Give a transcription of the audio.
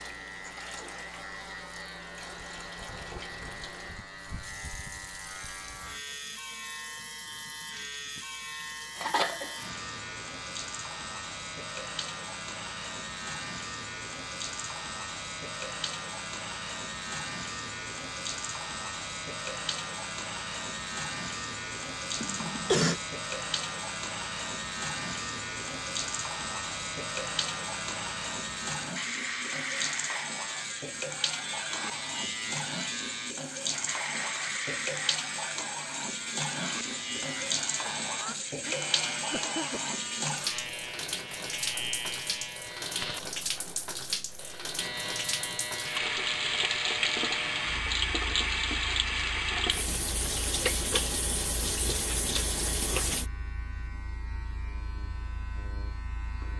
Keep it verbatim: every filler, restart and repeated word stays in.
(no speech)